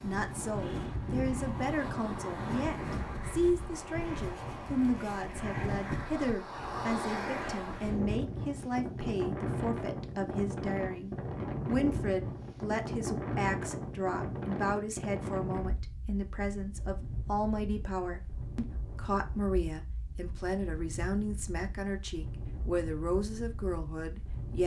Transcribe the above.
Not so. There is a better counsel yet. Seize the stranger, whom the gods have led hither as a victim, and make his life pay the forfeit of his daring. Winfried let his axe drop and bowed his head for a moment in the presence of almighty power. Caught Maria and planted a resounding smack on her cheek, where the roses of girlhood